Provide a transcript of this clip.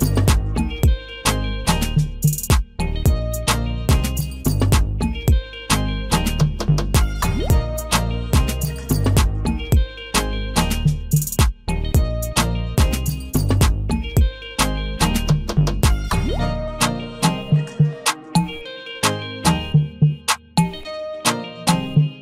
(no speech)